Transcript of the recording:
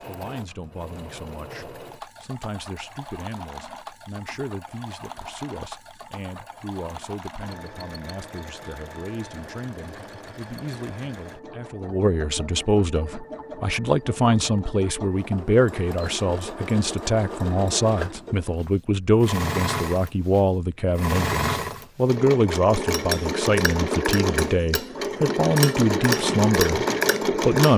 The lions don't bother me so much. Sometimes they're stupid animals, and I'm sure that these that pursue us, and who are so dependent upon the masters that have raised and trained them, would be easily handled after the warriors are disposed of. I should like to find some place where we can barricade ourselves against attack from all sides. Myth Aldwig was dozing against the rocky wall of the cavern entrance, while the girl, exhausted by the excitement and fatigue of the day, had fallen into a deep slumber, but none